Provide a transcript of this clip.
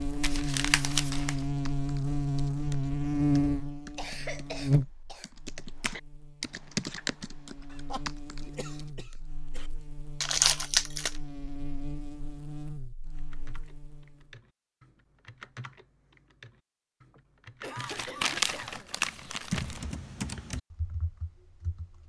(no speech)